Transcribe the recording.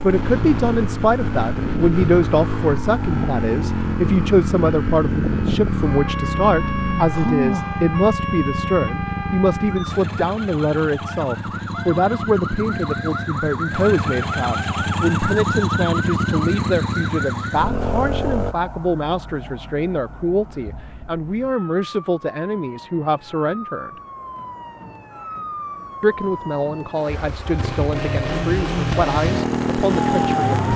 But it could be done in spite of that, when he dozed off for a second, that is, if you chose some other part of the ship from which to start. As it is, it must be the stern. You must even slip down the rudder itself, for that is where the painter that holds the boat in tow is made fast. When penitence manages to lead their fugitives back, harsh and implacable masters restrain their cruelty, and we are merciful to enemies who have surrendered. Stricken with melancholy, I stood still and began to brood with wet eyes upon the treachery of the